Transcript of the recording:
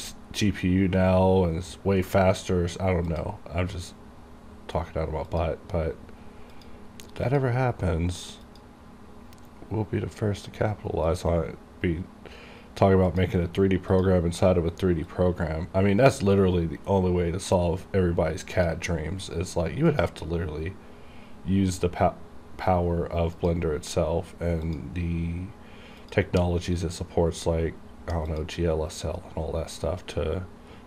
GPU now and it's way faster. I don't know. I'm just talking out of my butt, but if that ever happens, we'll be the first to capitalize on it. Be talking about making a 3D program inside of a 3D program. I mean, that's literally the only way to solve everybody's CAD dreams. It's like you would have to literally use the power of Blender itself and the technologies it supports, like, I don't know, GLSL and all that stuff, to